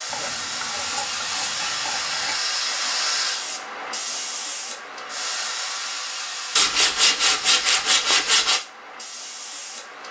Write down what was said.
(no speech)